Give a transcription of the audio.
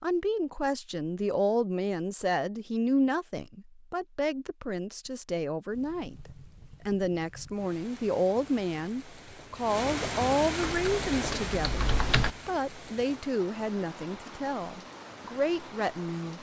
On being questioned the old man said he knew nothing, but begged the prince to stay overnight. And the next morning the old man called all the ravens together, but they too had nothing to tell. Great retinue